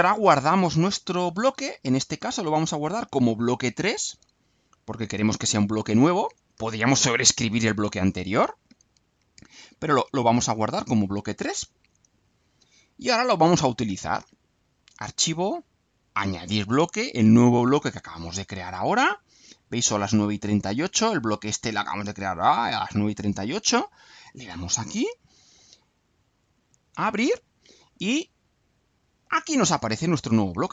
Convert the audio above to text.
Ahora guardamos nuestro bloque, en este caso lo vamos a guardar como bloque 3, porque queremos que sea un bloque nuevo. Podríamos sobreescribir el bloque anterior, pero lo vamos a guardar como bloque 3. Y ahora lo vamos a utilizar. Archivo, añadir bloque, el nuevo bloque que acabamos de crear ahora. ¿Veis? Son las 9:38, el bloque este lo acabamos de crear ahora, a las 9:38. Le damos aquí, abrir, y aquí nos aparece nuestro nuevo bloque.